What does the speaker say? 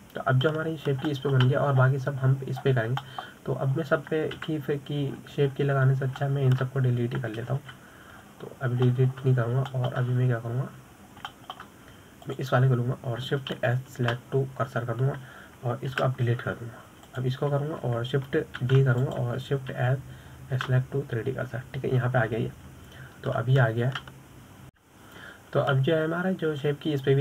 तो अब जो हमारी शेप की इस पर बन गया और बाकी सब हम इस पर करेंगे। तो अब मैं सब पे की शेप की लगाने से अच्छा मैं इन सबको डिलीट ही कर लेता हूँ। तो अभी डिलीट नहीं करूँगा और अभी मैं क्या करूँगा, मैं इस वाले को लूँगा और shift S select to cursor कर दूँगा और इसको अब डिलीट कर दूँगा। अब इसको करूँगा और शिफ्ट डी करूँगा और shift S select to 3D cursor. ठीक है, यहाँ पे आ गया ये। तो अभी आ गया है। तो अब जो है हमारा जो शेप की इस पर